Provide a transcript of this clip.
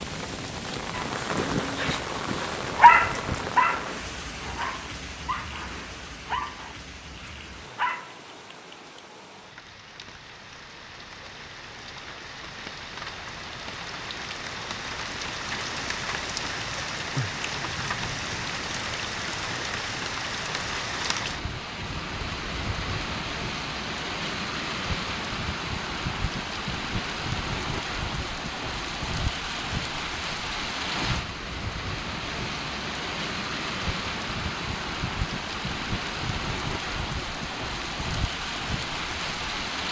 (no speech)